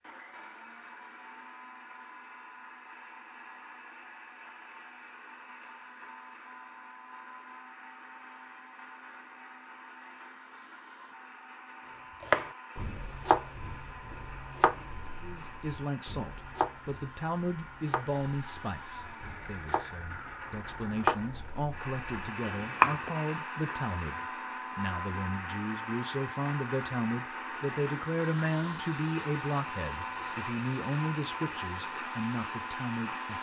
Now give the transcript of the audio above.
Is like salt, but the Talmud is balmy spice, they would say. The explanations, all collected together, are called the Talmud. Now the learned Jews grew so fond of their Talmud that they declared a man to be a blockhead if he knew only the scriptures and not the Talmud itself.